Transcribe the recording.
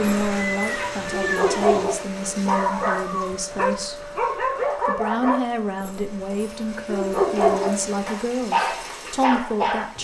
more like that ugly tail's than this melancholy boy's face. The brown hair round it waved and curled at the ends like a girl. Tom thought that